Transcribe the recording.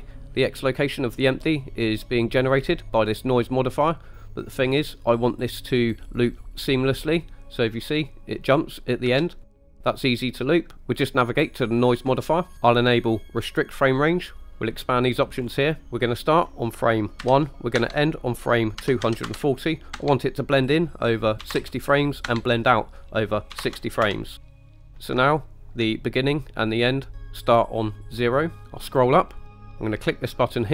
The X location of the empty is being generated by this noise modifier, but the thing is, I want this to loop seamlessly. So if you see, it jumps at the end. That's easy to loop. We'll just navigate to the noise modifier. I'll enable restrict frame range. We'll expand these options here. We're going to start on frame 1. We're going to end on frame 240. I want it to blend in over 60 frames and blend out over 60 frames. So now the beginning and the end start on 0. I'll scroll up. I'm going to click this button here.